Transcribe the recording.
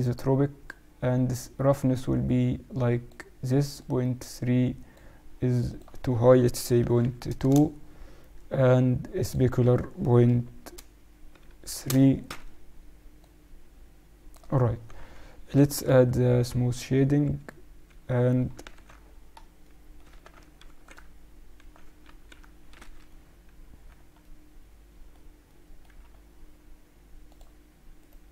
isotropic, and this roughness will be like this. 0.3 is too high, let's say 0.2, and specular 0.3. Alright, let's add the smooth shading, and